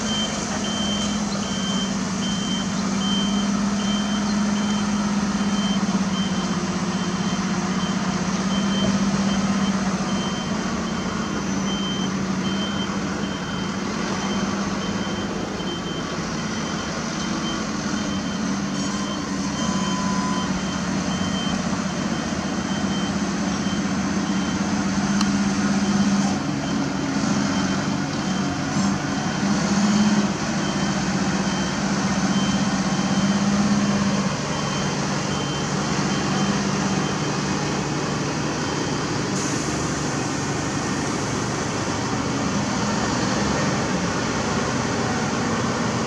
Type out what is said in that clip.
(no speech)